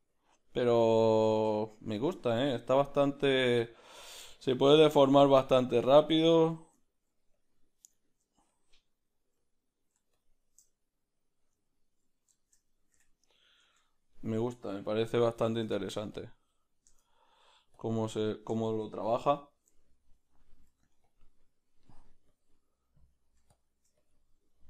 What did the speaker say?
pero me gusta, ¿eh? Está bastante... Se puede deformar bastante rápido. Me gusta, me parece bastante interesante cómo lo trabaja.